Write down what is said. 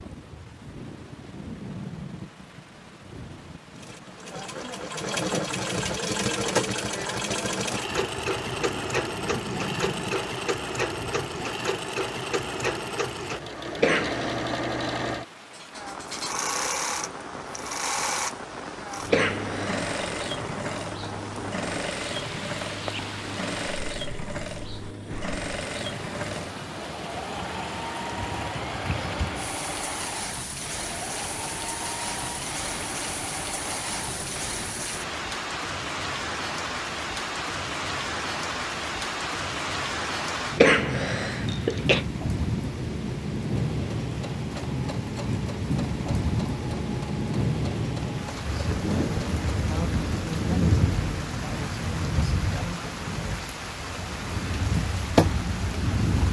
(no speech)